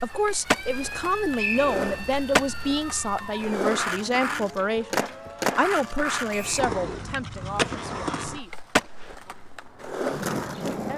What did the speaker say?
Of course, it was commonly known that Benda was being sought by universities and corporations. I know personally of several tempting offers he had received.